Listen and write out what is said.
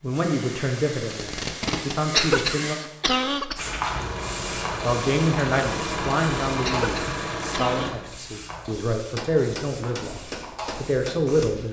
when one user turned diffidently, she found Peter sitting up while gaining her nightmares, flying around the room in solemn ecstasy. He was right, for fairies don't live long, but they are so little that